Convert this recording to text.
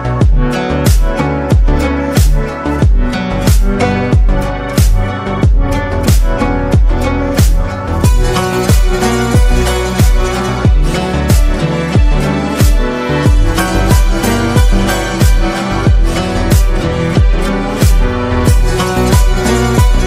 (no speech)